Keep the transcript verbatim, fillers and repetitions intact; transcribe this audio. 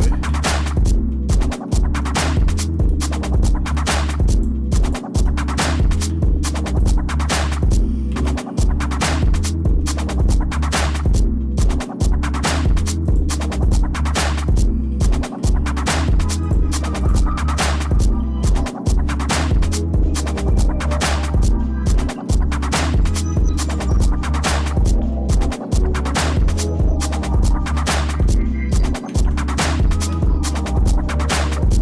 (no speech)